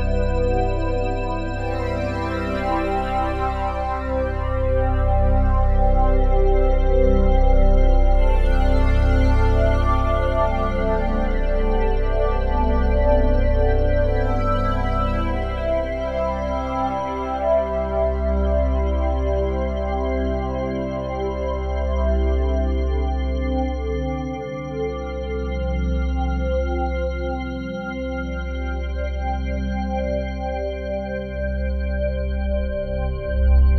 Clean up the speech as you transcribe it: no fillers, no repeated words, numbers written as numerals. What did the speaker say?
(no speech)